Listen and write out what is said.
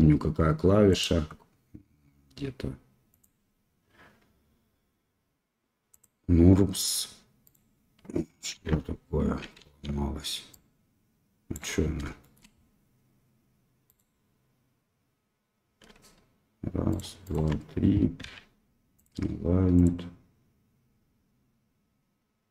помню, какая клавиша. Где-то. Нурбс. Что такое? Малость. Ну что она? Раз, два, три. Alignment.